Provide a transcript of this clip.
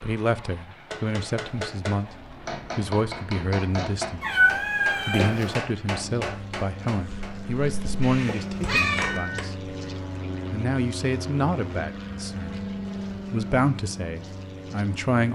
He left her to intercept Mrs. Munt, whose voice could be heard in the distance, to be intercepted himself by Helen. He writes this morning that he's taken his advice. And now you say it's not a bad concern. I was bound to say, I'm trying